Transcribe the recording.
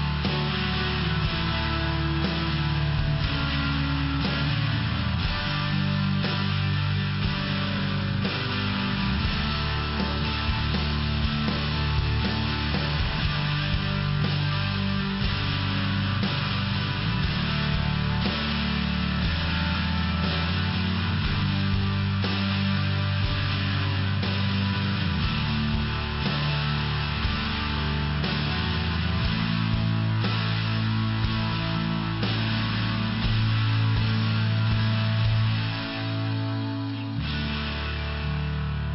(no speech)